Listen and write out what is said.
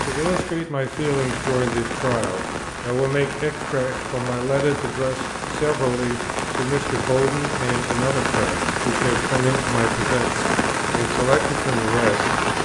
To illustrate my feelings during this trial, I will make extracts from my letters addressed severally to Mr. Bowden and another friend, which have come into my possession, and selected from the rest